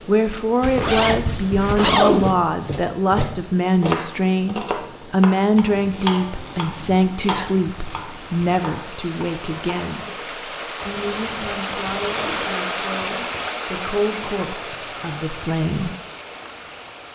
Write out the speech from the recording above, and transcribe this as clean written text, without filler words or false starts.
Wherefore it was beyond all laws that lust of man restrained. A man drank deep and sank to sleep, never to wake again. And beneath one flower and soul, the cold corpse of the flame.